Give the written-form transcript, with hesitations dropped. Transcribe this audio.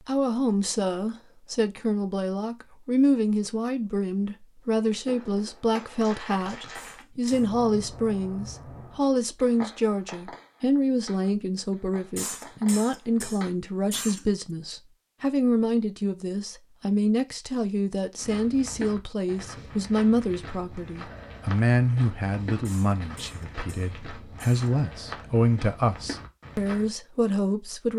"Our home, sir," said Colonel Blaylock, removing his wide-brimmed, rather shapeless black felt hat, "is in Holly Springs, Georgia." Henry was lank and soporific, and not inclined to rush his business. "Having reminded you of this, I may next tell you that Sandy Seal Place was my mother's property." "A man who had little money," she repeated, "has less, owing to us." Prayers, what hopes, what